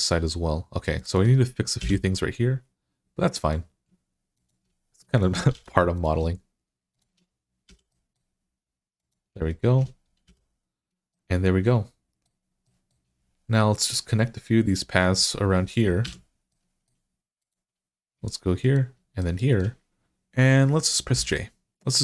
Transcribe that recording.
side as well. Okay, so we need to fix a few things right here, but that's fine. It's kind of part of modeling. There we go. And there we go. Now let's just connect a few of these paths around here. Let's go here and then here. And let's just press J.